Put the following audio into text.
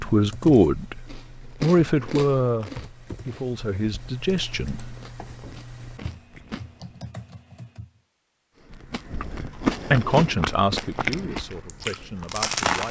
'twas good, or if it were, if also his digestion. And conscience asked a curious sort of question about the